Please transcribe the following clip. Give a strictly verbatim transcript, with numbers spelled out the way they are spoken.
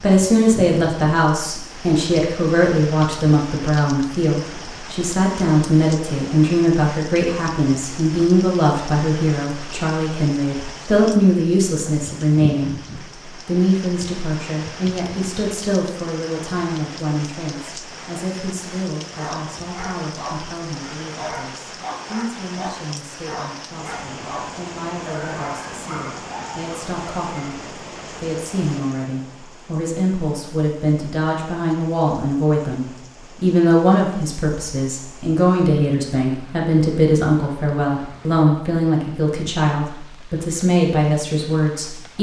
But as soon as they had left the house, and she had covertly watched them up the brow in the field, she sat down to meditate and dream about her great happiness in being beloved by her hero, Charlie Kinraid. Philip knew the uselessness of remaining, the need for his departure, and yet he stood still for a little time like one entranced, as if his will had lost all power to compel him to leave the place. Things were much in the state of Fosbury, and milder weather succeeded. They had stopped talking. They had seen him already, or his impulse would have been to dodge behind the wall and avoid them, even though one of his purposes in going to Haytersbank had been to bid his uncle farewell, alone, feeling like a guilty child, but dismayed by Hester's words.